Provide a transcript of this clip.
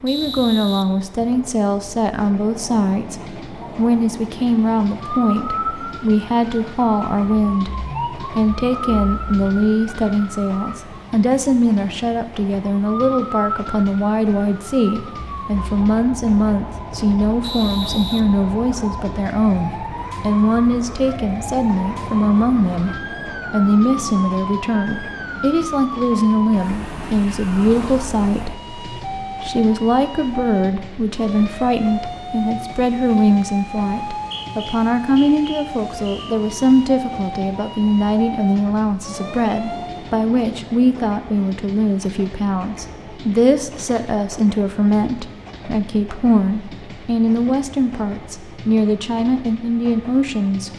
We were going along with studding sails set on both sides, when as we came round the point, we had to haul our wind, and take in the lee studding sails. A dozen men are shut up together in a little bark upon the wide sea, and for months and months see no forms and hear no voices but their own, and one is taken suddenly from among them, and they miss him at every turn. It is like losing a limb. It was a beautiful sight. She was like a bird which had been frightened and had spread her wings in flight. Upon our coming into the forecastle, there was some difficulty about the uniting of the allowances of bread, by which we thought we were to lose a few pounds. This set us into a ferment at Cape Horn, and in the western parts, near the China and Indian Oceans,